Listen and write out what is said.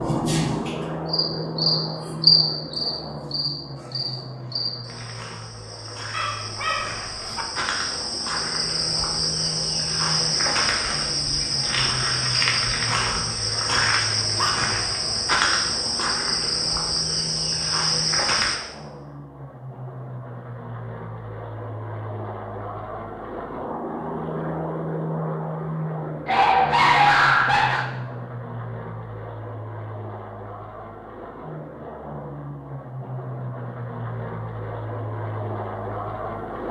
(no speech)